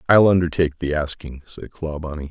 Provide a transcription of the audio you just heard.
I'll undertake the asking, said Clawbonny.